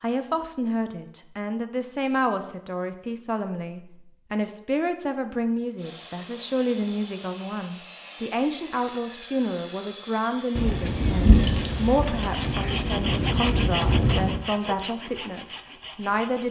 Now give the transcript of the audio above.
"I have often heard it, and at this same hour," said Dorothy, solemnly. "And if spirits ever bring music, that is surely the music of one." The ancient outlaw's funeral was a grander music to him, more perhaps from the sense of contrast than from that of fitness. Neither did